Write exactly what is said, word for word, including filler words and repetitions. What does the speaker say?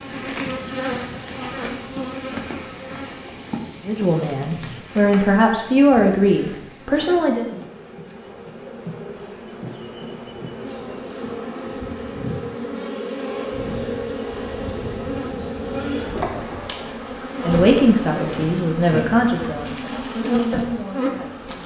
Visual ban, wherein perhaps few are aggrieved, personal identity. And waking Socrates was never conscious of, was only more